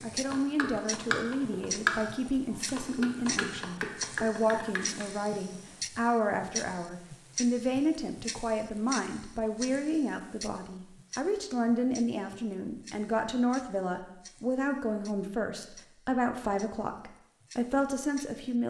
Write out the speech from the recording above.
I could only endeavor to alleviate it by keeping incessantly in action, by walking or riding, hour after hour, in the vain attempt to quiet the mind by wearying out the body. I reached London in the afternoon and got to North Villa, without going home first, about 5 o'clock. I felt a sense of humility